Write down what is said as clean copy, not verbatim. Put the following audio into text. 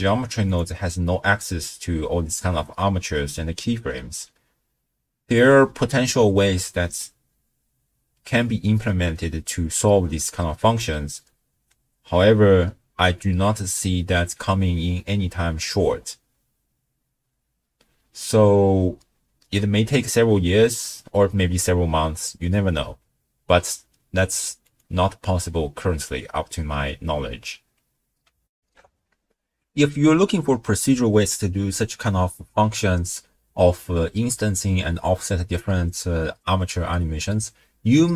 geometry node has no access to all these kind of armatures and the keyframes. There are potential ways that can be implemented to solve these kind of functions. However, I do not see that coming in any time short. So it may take several years or maybe several months, you never know. But that's not possible currently up to my knowledge. If you're looking for procedural ways to do such kind of functions of instancing and offset different armature animations, you